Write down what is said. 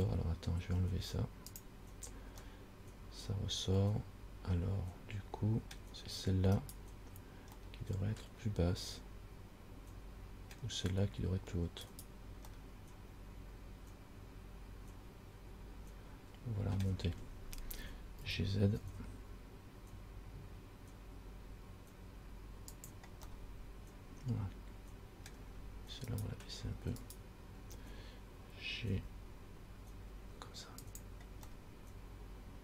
Alors attends, je vais enlever ça. Ça ressort. Alors du coup, c'est celle-là qui devrait être plus basse. Ou celle-là qui devrait être plus haute. Voilà, remonter. GZ. Voilà. Celle-là, on va la baisser un peu. G. Comme ça.